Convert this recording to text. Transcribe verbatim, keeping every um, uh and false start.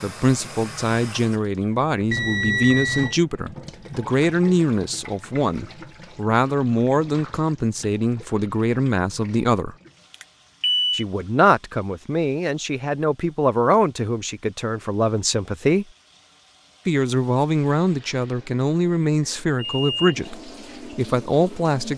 The principal tide-generating bodies will be Venus and Jupiter. The greater nearness of one, rather more than compensating for the greater mass of the other. She would not come with me, and she had no people of her own to whom she could turn for love and sympathy. Spheres revolving round each other can only remain spherical if rigid. If at all plastic,